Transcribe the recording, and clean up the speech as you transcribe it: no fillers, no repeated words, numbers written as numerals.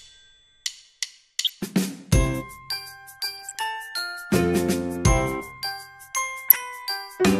(no speech)